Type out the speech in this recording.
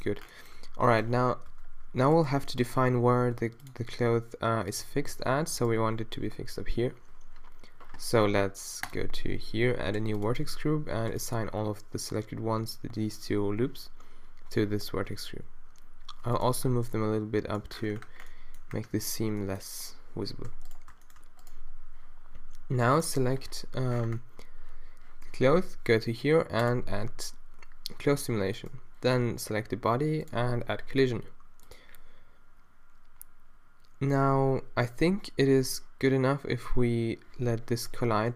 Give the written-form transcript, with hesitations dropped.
Good. Alright, now we'll have to define where the cloth is fixed at. So we want it to be fixed up here. So let's go to here, add a new vertex group, and assign all of the selected ones, these two loops, to this vertex group. I'll also move them a little bit up to make this seam less visible. Now select the cloth, go to here and add cloth simulation. Then select the body and add collision. Now I think it is good enough if we let this collide